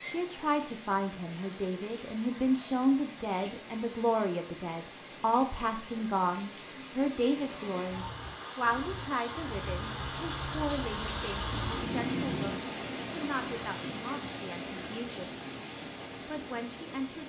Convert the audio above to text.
She had tried to find him, her David, and had been shown the dead and the glory of the dead, all past and gone, her David's glory. While he tied the ribbon, his poor lady face with gentle look could not without modesty and confusion. But when she entered